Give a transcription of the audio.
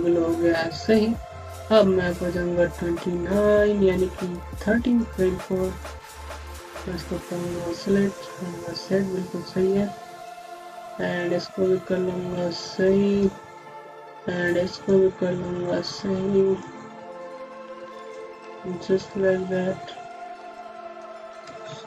हो गया है सही। अब मैं हो जाऊँगा 29 यानी कि 13 फ्रेम पर। इसको करूँगा सेलेक्ट, सेट बिल्कुल सही है। एंड इसको भी कर लूँगा सही, एंड इसको भी कर लूँगा सही, जस्ट लाइक दैट।